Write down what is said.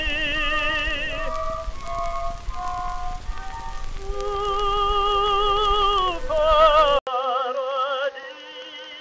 (no speech)